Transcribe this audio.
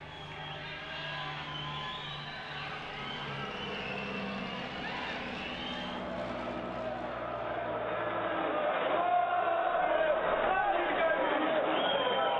(no speech)